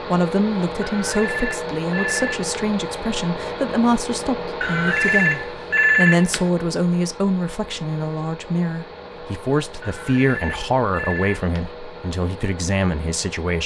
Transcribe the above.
One of them looked at him so fixedly and with such a strange expression that the master stopped and looked again, and then saw it was only his own reflection in a large mirror. He forced the fear and horror away from him until he could examine his situation.